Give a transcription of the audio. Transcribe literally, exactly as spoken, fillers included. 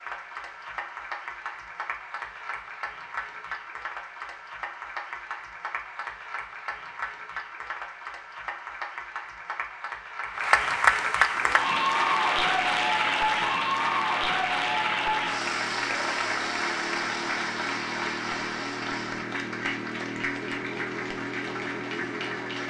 (no speech)